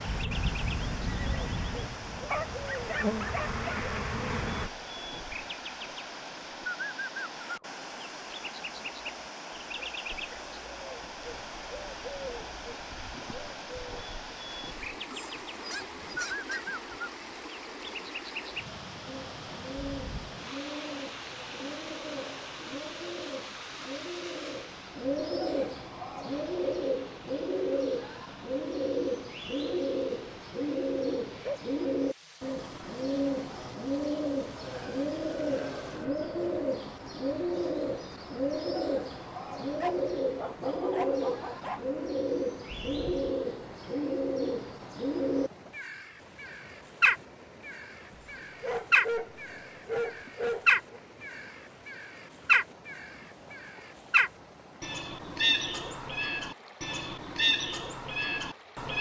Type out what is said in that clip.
(no speech)